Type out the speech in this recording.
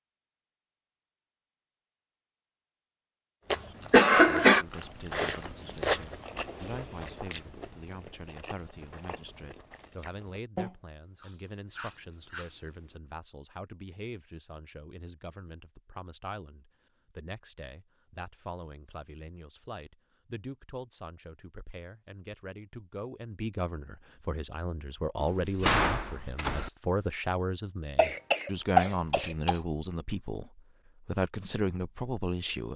The investigation of the legislature is likewise favorable to the arbitrary authority of the magistrate. So having laid their plans and given instructions to their servants and vassals how to behave to Sancho in his government of the promised island, the next day, that following Clavileño's flight, the duke told Sancho to prepare and get ready to go and be governor, for his islanders were already looking out for him as for the showers of May. What was going on between the nobles and the people, without considering the probable issue